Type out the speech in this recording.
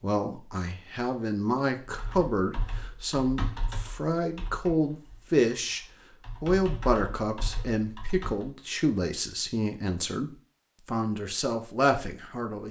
Well, I have in my cupboard some fried cold fish, boiled buttercups, and pickled shoelaces, he answered. Found herself laughing heartily.